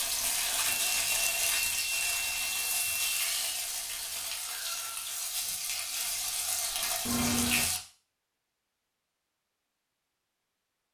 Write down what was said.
(no speech)